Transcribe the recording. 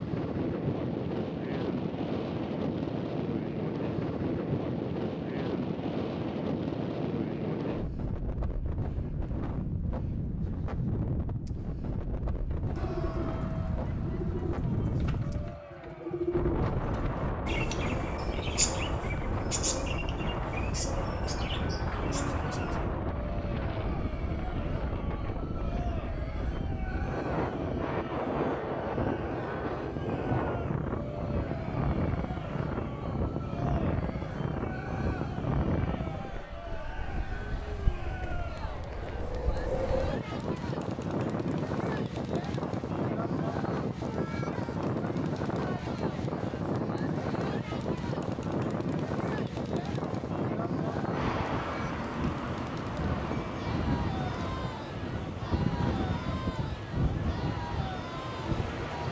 (no speech)